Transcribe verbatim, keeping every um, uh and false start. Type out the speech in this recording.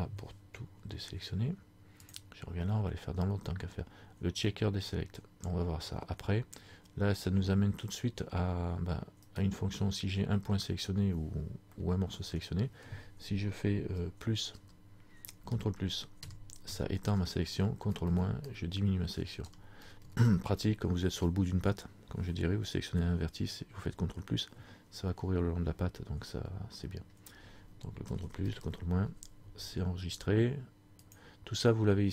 Pour tout désélectionner. Je reviens là, on va les faire dans l'autre tant qu'à faire. Le checker deselect, on va voir ça après. Là, ça nous amène tout de suite à, bah, à une fonction si j'ai un point sélectionné ou, ou un morceau sélectionné. Si je fais euh, plus, contrôle plus, ça étend ma sélection, contrôle moins, je diminue ma sélection. Pratique, quand vous êtes sur le bout d'une patte, comme je dirais, vous sélectionnez un vertice et vous faites contrôle plus, ça va courir le long de la patte, donc ça c'est bien. Donc le contrôle plus, le contrôle moins, c'est enregistré. Tout ça, vous l'avez ici.